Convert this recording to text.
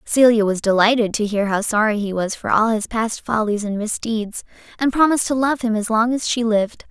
Celia was delighted to hear how sorry he was for all his past follies and misdeeds, and promised to love him as long as she lived.